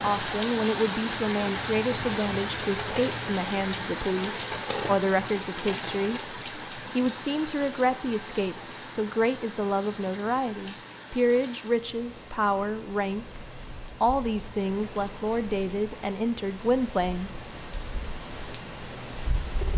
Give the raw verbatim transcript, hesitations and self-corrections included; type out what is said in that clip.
Often, when it would be to a man's greatest advantage to escape from the hands of the police or the records of history, he would seem to regret the escape, so great is the love of notoriety. Peerage, riches, power, rank, all these things left Lord David and entered Gwynplaine.